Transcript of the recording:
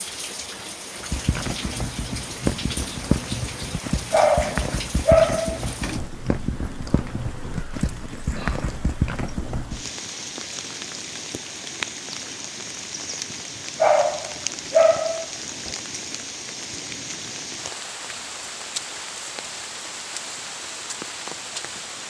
(no speech)